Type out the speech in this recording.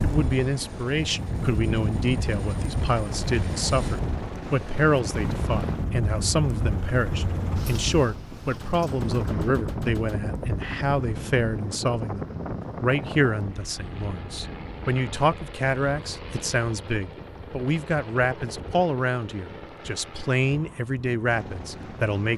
It would be an inspiration could we know in detail what these pilots did and suffered, what perils they defied, and how some of them perished. In short, what problems of the river they went at and how they fared in solving them, right here on the St. Lawrence. When you talk of cataracts, it sounds big, but we've got rapids all around here, just plain everyday rapids that'll make